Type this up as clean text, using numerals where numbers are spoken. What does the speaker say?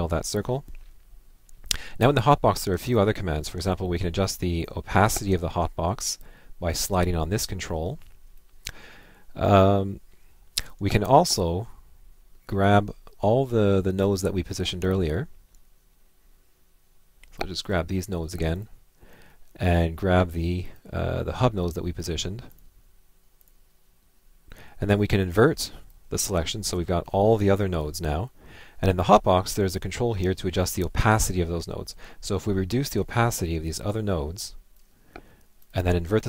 that circle. Now in the hotbox there are a few other commands. For example, we can adjust the opacity of the hotbox by sliding on this control. We can also grab all the nodes that we positioned earlier. So I'll just grab these nodes again and grab the hub nodes that we positioned. And then we can invert the selection, so we've got all the other nodes now. And in the hotbox there's a control here to adjust the opacity of those nodes. So if we reduce the opacity of these other nodes and then invert the